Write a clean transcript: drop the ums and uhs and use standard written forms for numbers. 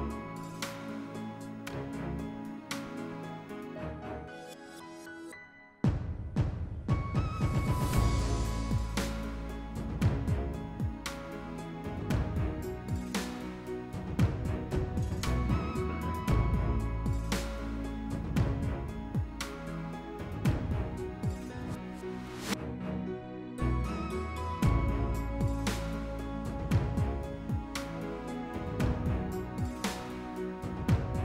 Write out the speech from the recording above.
(no speech)